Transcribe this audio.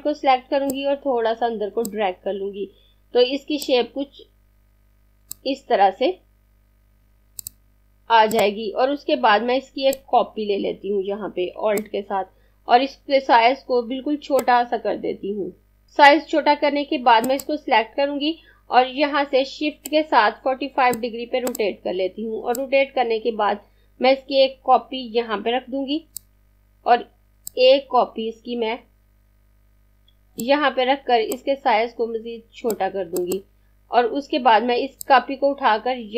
को सिलेक्ट करूंगी और थोड़ा सा अंदर को ड्रैग कर लूंगी, तो इसकी शेप कुछ इस तरह से आ जाएगी। और उसके बाद मैं इसकी एक कॉपी ले लेती हूँ यहाँ पे ऑल्ट के साथ, और इसके साइज को बिल्कुल छोटा सा कर देती हूँ। साइज छोटा करने के बाद मैं इसको सिलेक्ट करूंगी और यहाँ से शिफ्ट के साथ 45 डिग्री पे रोटेट कर लेती हूँ। और रोटेट करने के बाद मैं इसकी एक कॉपी यहाँ पे रख दूंगी और एक कॉपी इसकी मैं यहाँ पे रखकर इसके साइज को मजीद छोटा कर दूंगी। और उसके बाद मैं इस कॉपी को उठाकर